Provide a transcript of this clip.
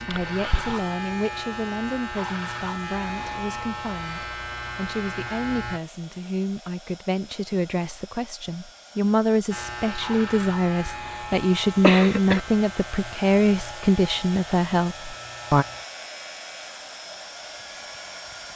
I had yet to learn in which of the London prisons Van Brandt was confined, and she was the only person to whom I could venture to address the question. "Your mother is especially desirous that you should know nothing of the precarious condition of her health."